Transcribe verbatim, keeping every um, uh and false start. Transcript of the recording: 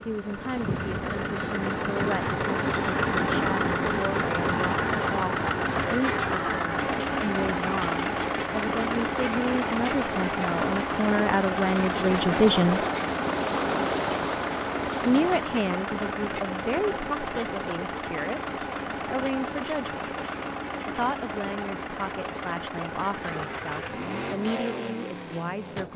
He was in time to see his unfishing silhouette accomplishment in the shadow of the doorway and walk the wall, reach for her, and waved on, evidently signaling another sentinel on the corner out of Lanyard's range of vision. Near at hand is a group of very prosperous-looking spirits, arranged for judgment. The thought of Lanyard's pocket flashlamp offering itself, immediately its wide circle